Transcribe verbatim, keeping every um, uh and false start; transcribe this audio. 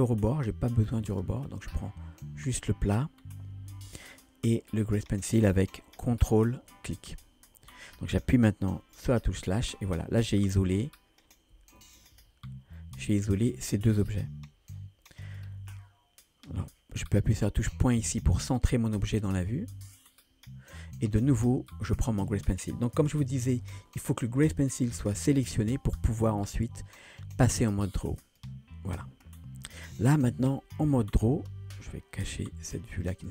le rebord, j'ai pas besoin du rebord, donc je prends juste le plat et le Grace Pencil avec contrôle clic. Donc j'appuie maintenant sur la touche slash et voilà, là j'ai isolé, j'ai isolé ces deux objets. Alors, je peux appuyer sur la touche point ici pour centrer mon objet dans la vue. Et de nouveau, je prends mon Grace Pencil. Donc comme je vous disais, il faut que le Grace Pencil soit sélectionné pour pouvoir ensuite passer en mode draw. Voilà. Là maintenant, en mode draw, je vais cacher cette vue-là qui